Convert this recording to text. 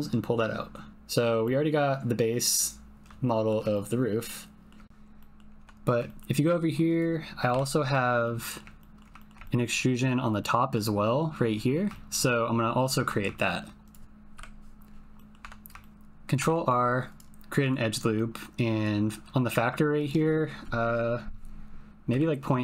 and pull that out. So we already got the base model of the roof. But if you go over here, I also have an extrusion on the top as well, right here. So I'm gonna also create that. Control R, create an edge loop, and on the factor right here, maybe like 0.5